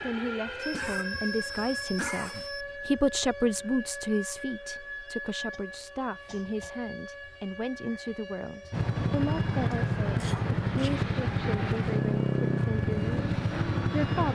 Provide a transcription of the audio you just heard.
When he left his home and disguised himself, he put shepherd's boots to his feet, took a shepherd's staff in his hand, and went into the world. Do not let us say, "Please put children in your father."